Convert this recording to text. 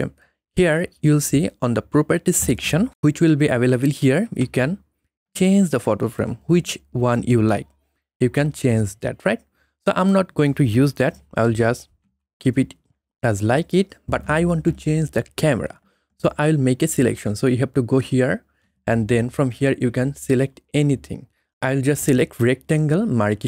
Here you'll see on the properties section, which will be available here, you can change the photo frame, which one you like. You can change that, right? So I'm not going to use that. I'll just keep it as like it, but I want to change the camera. So I will make a selection. So you have to go here, and then from here you can select anything. I'll just select rectangle, mark it